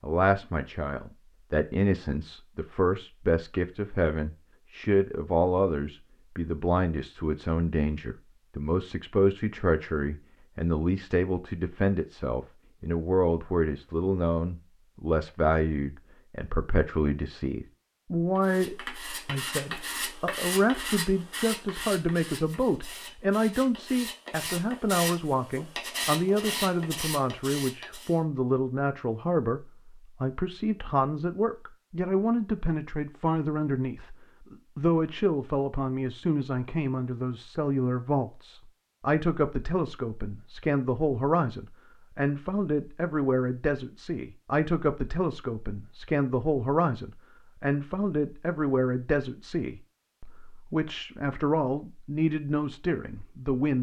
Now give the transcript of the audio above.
Alas, my child, that innocence, the first, best gift of heaven, should, of all others, be the blindest to its own danger, the most exposed to treachery, and the least able to defend itself in a world where it is little known, less valued, and perpetually deceived. Why, I said, a raft would be just as hard to make as a boat, and I don't see, after half an hour's walking, on the other side of the promontory which formed the little natural harbor, I perceived Hans at work. Yet I wanted to penetrate farther underneath, though a chill fell upon me as soon as I came under those cellular vaults. I took up the telescope and scanned the whole horizon, and found it everywhere a desert sea. Which, after all, needed no steering, the wind